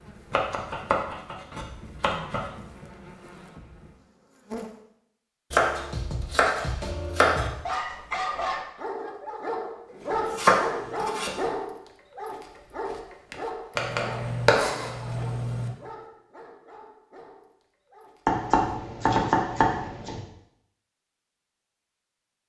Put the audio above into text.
(no speech)